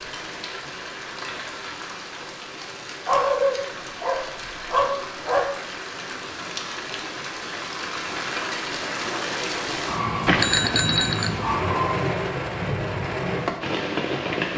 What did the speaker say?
(no speech)